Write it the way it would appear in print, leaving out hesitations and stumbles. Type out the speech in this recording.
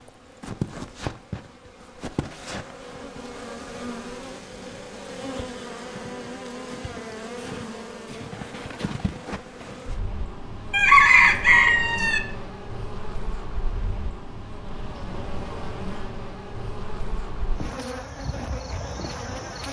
(no speech)